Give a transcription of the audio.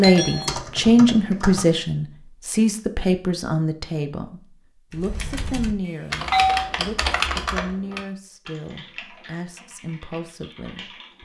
Lady, changing her position, sees the papers on the table, looks at them nearer, looks at them nearer still, asks impulsively,